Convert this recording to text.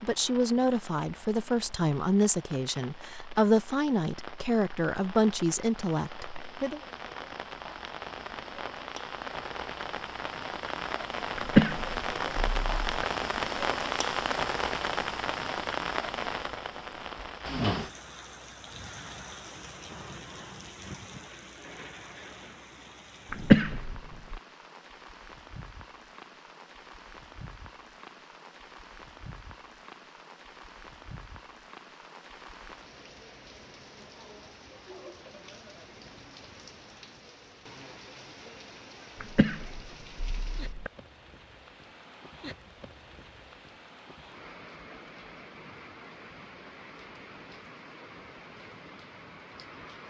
but she was notified for the first time on this occasion of the finite character of Bunchy's intellect.